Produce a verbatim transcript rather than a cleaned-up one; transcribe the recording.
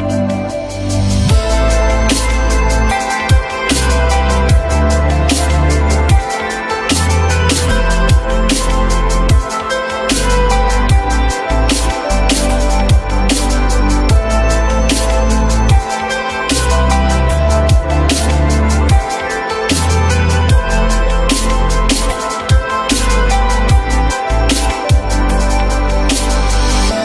(no speech)